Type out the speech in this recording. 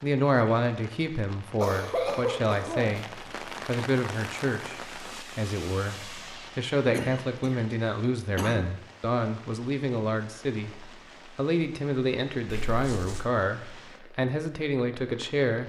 Leonora wanted to keep him for, what shall I say, for the good of her church, as it were, to show that Catholic women do not lose their men. Dawn was leaving a large city. A lady timidly entered the drawing-room car and hesitatingly took a chair